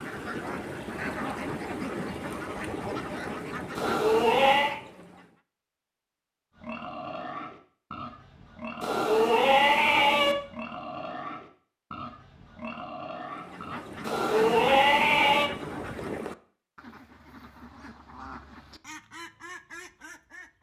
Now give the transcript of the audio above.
(no speech)